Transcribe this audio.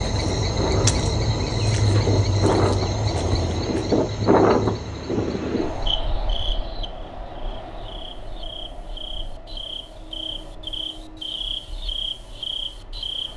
(no speech)